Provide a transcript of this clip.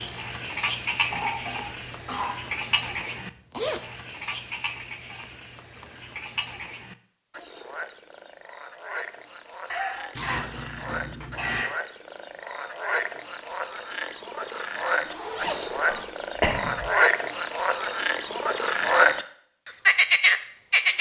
(no speech)